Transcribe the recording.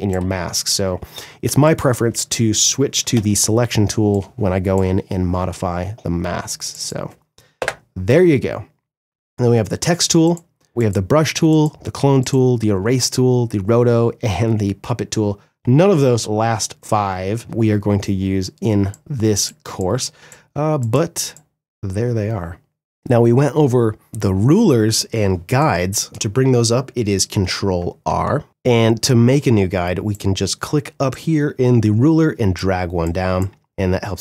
in your mask. So it's my preference to switch to the selection tool when I go in and modify the masks. So there you go. And then we have the text tool, we have the brush tool, the clone tool, the erase tool, the roto, and the puppet tool. None of those last 5 we are going to use in this course, but there they are. Now we went over the rulers and guides. To bring those up, it is Control-R. And to make a new guide, we can just click up here in the ruler and drag one down, and that helps